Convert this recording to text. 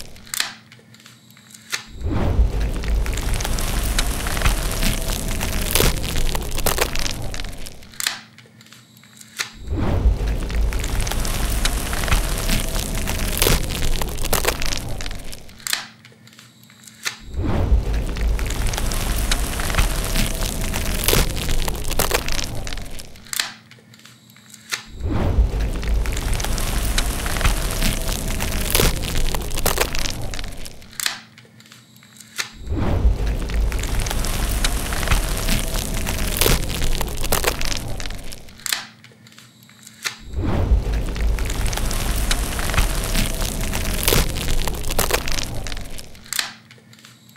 (no speech)